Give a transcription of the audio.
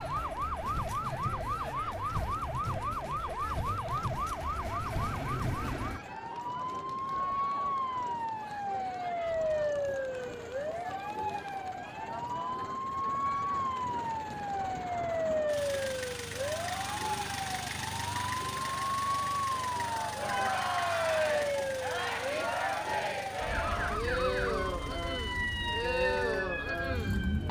(no speech)